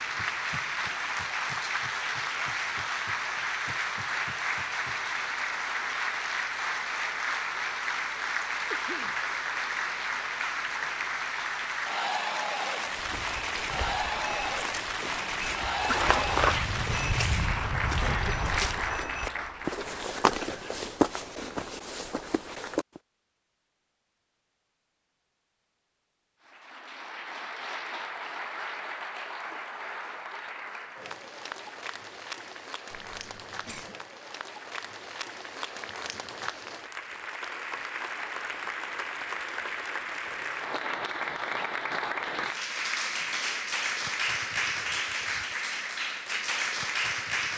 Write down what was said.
(no speech)